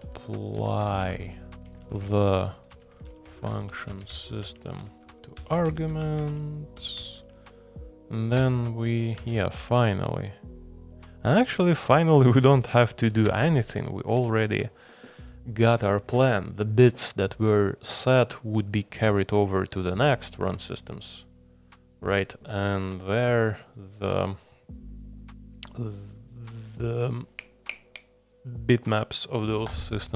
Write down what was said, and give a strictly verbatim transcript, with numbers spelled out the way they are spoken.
apply the function system to arguments. And then we, yeah, finally. And actually, finally, we don't have to do anything. We already got our plan. The bits that were set would be carried over to the next run systems, right? And there, the the bitmaps of those systems